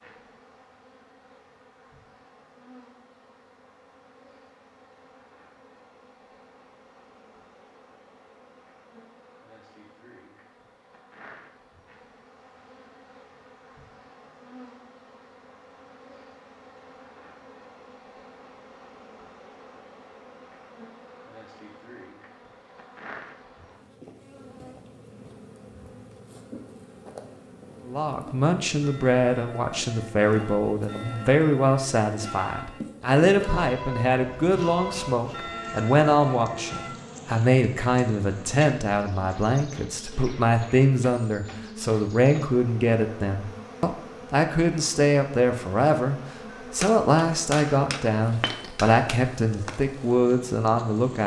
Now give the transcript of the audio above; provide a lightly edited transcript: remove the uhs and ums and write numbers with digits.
Log, munching the bread and watching the ferry boat, and I'm very well satisfied. I lit a pipe and had a good long smoke and went on watching. I made a kind of a tent out of my blankets to put my things under so the rain couldn't get at them. Well, I couldn't stay up there forever, so at last I got down, but I kept in the thick woods and on the lookout.